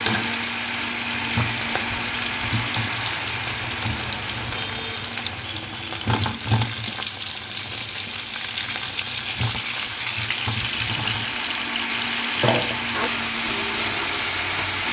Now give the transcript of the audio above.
(no speech)